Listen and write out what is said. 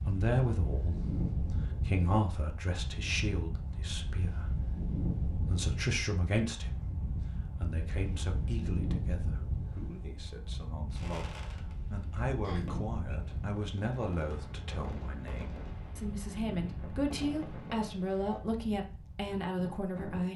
And therewithal King Arthur dressed his shield and his spear, and Sir Tristram against him, and they came so eagerly together. Truly, said Sir Launcelot, and I were required, I was never loath to tell my name. Mrs. Hammond, good to you? asked Marilla, looking at Anne out of the corner of her eye.